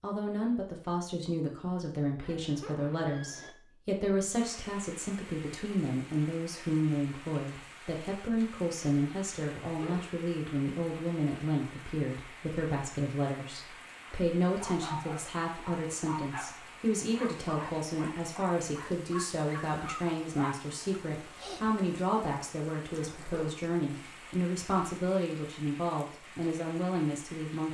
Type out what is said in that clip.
Although none but the Fosters knew the cause of their impatience for their letters, yet there was such tacit sympathy between them and those whom they employed, that Hepburn, Coulson, and Hester, all much relieved when the old woman at length appeared with her basket of letters, paid no attention to this half-uttered sentence. He was eager to tell Coulson, as far as he could do so without betraying his master's secret, how many drawbacks there were to his proposed journey, and the responsibility which it involved, and his unwillingness to leave Monk